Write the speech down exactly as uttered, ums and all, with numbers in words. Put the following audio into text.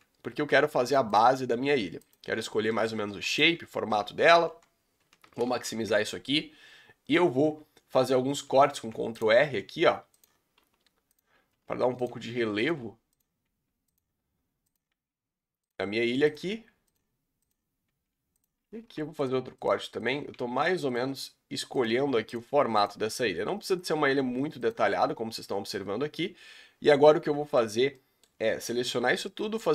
porque eu quero fazer a base da minha ilha. Quero escolher mais ou menos o shape, o formato dela. Vou maximizar isso aqui. E eu vou fazer alguns cortes com control R aqui, ó, para dar um pouco de relevo na minha ilha aqui. E aqui eu vou fazer outro corte também. Eu estou mais ou menos escolhendo aqui o formato dessa ilha. Não precisa de ser uma ilha muito detalhada, como vocês estão observando aqui. E agora o que eu vou fazer é selecionar isso tudo, fazer